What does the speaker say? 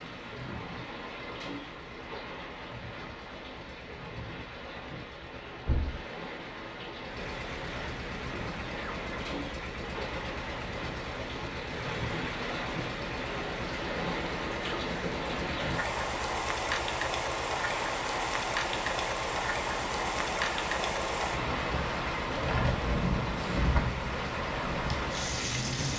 (no speech)